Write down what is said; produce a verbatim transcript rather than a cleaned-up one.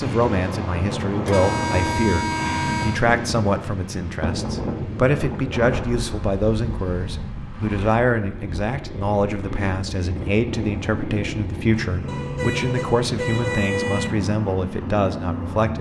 of romance in my history will, I fear, detract somewhat from its interests. But if it be judged useful by those inquirers who desire an exact knowledge of the past as an aid to the interpretation of the future, which in the course of human things must resemble, if it does not reflect it,